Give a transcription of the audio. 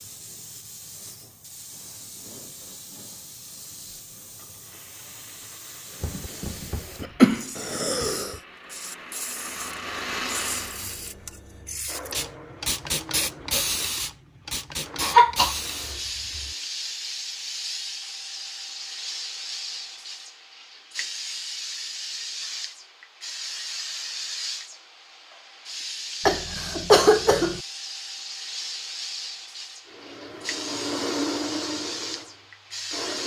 (no speech)